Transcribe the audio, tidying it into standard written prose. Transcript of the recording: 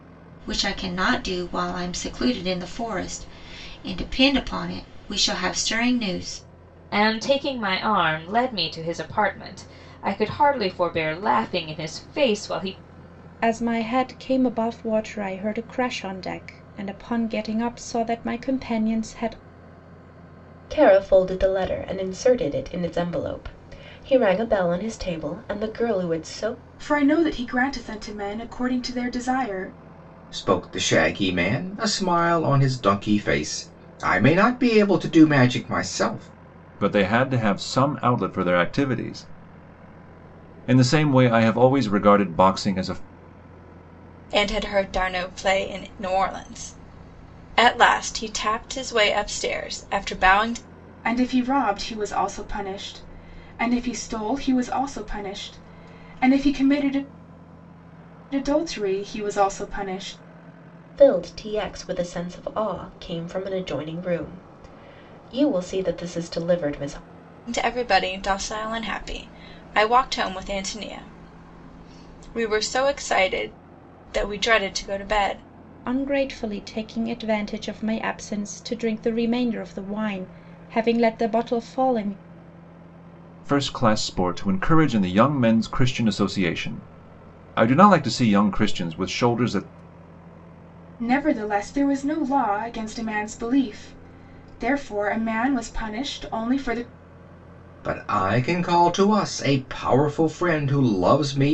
which I cannot do while I am secluded in the forest, and depend upon it we shall have stirring news," and taking my arm led me to his apartment. I could hardly forbear laughing in his face while he... As my head came above water I heard a crash on deck, and upon getting up saw that my companions had... Kara folded the letter and inserted it in its envelope. He rang a bell on his table, and the girl who had "For I know that he granteth unto men according to their desire," spoke the Shaggy Man, a smile on his donkey face. "I may not be able to do magic myself." But they had to have some outlet for their activities. In the same way I have always regarded boxing as a... and had heard D'Arnaud play in New Orleans. At last he tapped his way upstairs, after bowing to... And if he robbed, he was also punished. And if he stole, he was also punished. And if he committed adultery, he was also punished. Filled TX with a sense of awe came from an adjoining room. "You will see that this is delivered, Miss..." To everybody docile and happy, I walked home with Ántonia. We were so excited that we dreaded to go to bed. Ungratefully taking advantage of my absence to drink the remainder of the wine, having let the bottle fall in first-class sport to encourage in the Young Men's Christian Association. I do not like to see young Christians with shoulders that... Nevertheless, there was no law against a man's belief. Therefore, a man was punished only for the... But I can call to us a powerful friend who loves me